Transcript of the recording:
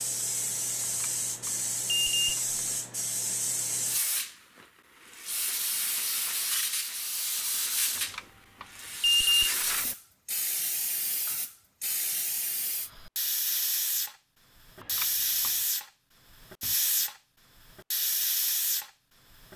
(no speech)